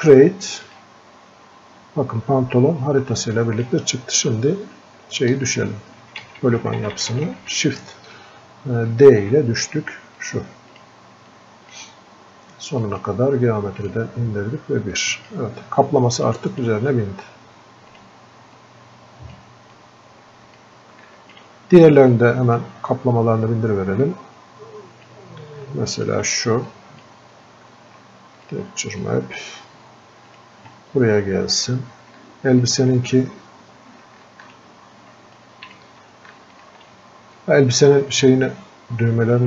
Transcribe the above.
Create. Bakın pantolon haritasıyla birlikte çıktı. Şimdi şeyi düşelim. Poligon yapısını Shift D ile düştük. Şu. Sonuna kadar geometriden indirdik ve 1. Evet. Kaplaması artık üzerine bindi. Diğerlerini de hemen kaplamalarını bindiriverelim. Mesela şu. Texture Map. Buraya gelsin. Elbisenin şeyini, düğmelerini